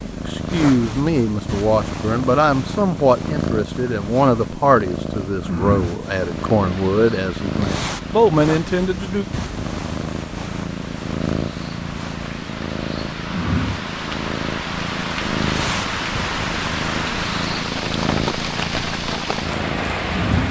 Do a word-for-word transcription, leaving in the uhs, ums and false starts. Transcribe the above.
Excuse me, Mister Washburn, but I'm somewhat interested in one of the parties to this row, added Cornwood, as he glanced. Bowman intended to do...